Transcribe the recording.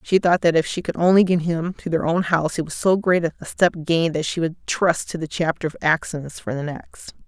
She thought that if she could only get him to their own house, it was so great a step gained that she would trust to the chapter of accidents for the next.